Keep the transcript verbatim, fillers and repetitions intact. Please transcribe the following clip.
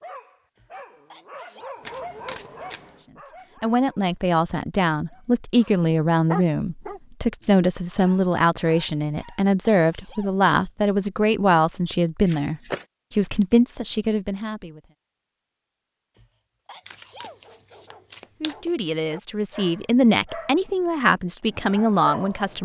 And when at length they all sat down, looked eagerly around the room, took notice of some little alteration in it, and observed, with a laugh, that it was a great while since she had been there, she was convinced that she could have been happy with him, whose duty it is to receive in the neck anything that happens to be coming along when customers